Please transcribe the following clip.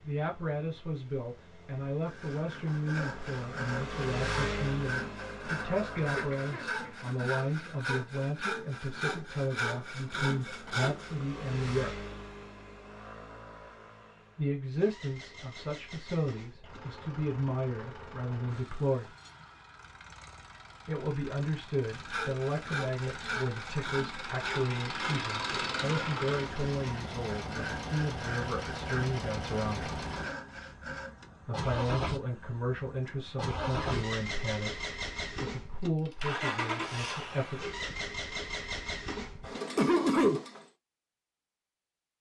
The apparatus was built, and I left the Western Union Corps in New York to test the apparatus on the lines of the Atlantic and Pacific Telegraph between that city and New York. The existence of such facilities is to be admired rather than deplored. It will be understood that electromagnets were the tickler's actuating agency. I was barely 21 years old, but a keen observer of the stirring events around me. The financial and commercial interests of the country were in panic, with a cool perseverance and effort.